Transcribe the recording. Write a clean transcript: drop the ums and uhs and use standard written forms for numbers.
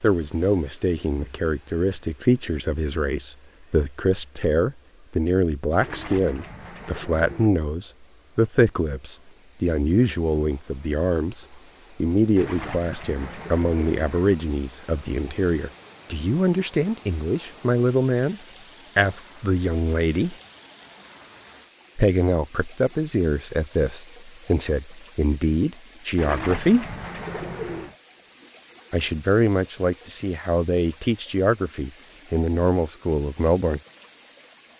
There was no mistaking the characteristic features of his race: the crisped hair, the nearly black skin, the flattened nose, the thick lips, the unusual length of the arms, immediately classed him among the aborigines of the interior. "Do you understand English, my little man?" asked the young lady. Paganel pricked up his ears at this, and said, "Indeed? Geography? I should very much like to see how they teach geography in the Normal School of Melbourne."